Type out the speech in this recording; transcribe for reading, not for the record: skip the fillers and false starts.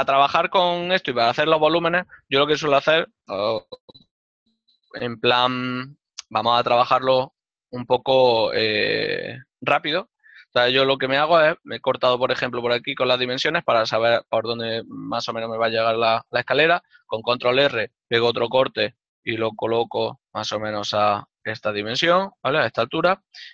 trabajar con esto y para hacer los volúmenes, yo lo que suelo hacer, en plan, vamos a trabajarlo un poco rápido. O sea, yo lo que me hago es, me he cortado, por ejemplo, por aquí con las dimensiones para saber por dónde más o menos me va a llegar la escalera. Con control R pego otro corte y lo coloco más o menos a esta dimensión, ¿vale? A esta altura.